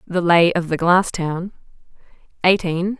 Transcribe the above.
The Lay of the Glass Town, 18.